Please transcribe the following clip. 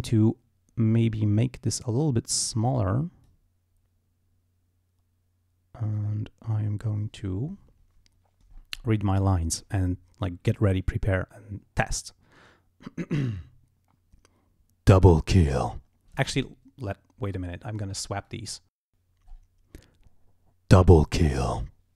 to maybe make this a little bit smaller. And I am going to read my lines and like get ready, prepare, and test. Double kill. Actually, wait a minute. I'm gonna swap these. Double kill.